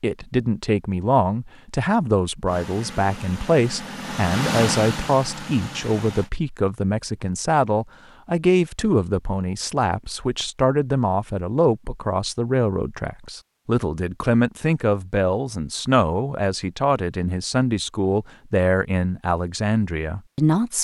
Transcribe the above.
It didn't take me long to have those bridles back in place, and as I tossed each over the peak of the Mexican saddle, I gave 2 of the ponies slaps which started them off at a lope across the railroad tracks. Little did Clement think of bells and snow as he taught it in his Sunday school there in Alexandria. Not